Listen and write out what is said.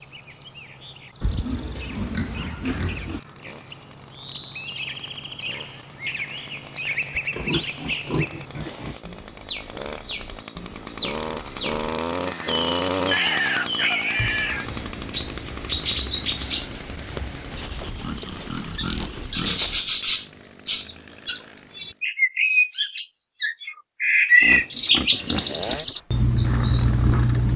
(no speech)